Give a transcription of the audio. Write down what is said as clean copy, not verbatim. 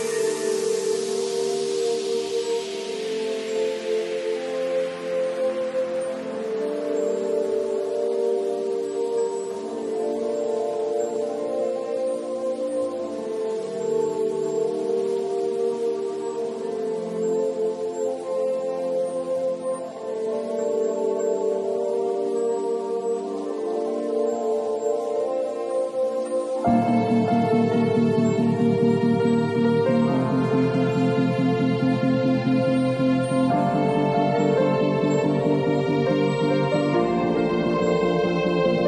(no speech)